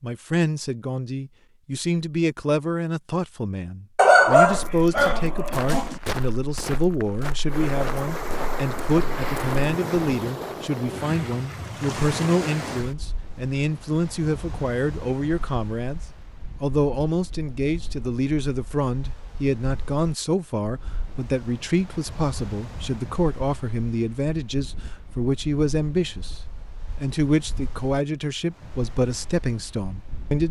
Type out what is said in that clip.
"My friend," said Gondy, "you seem to be a clever and a thoughtful man. Are you disposed to take a part in a little civil war, should we have one, and put at the command of the leader, should we find one, your personal influence and the influence you have acquired over your comrades?" Although almost engaged to the leaders of the Fronde, he had not gone so far but that retreat was possible should the court offer him the advantages for which he was ambitious, and to which the coadjutorship was but a stepping stone.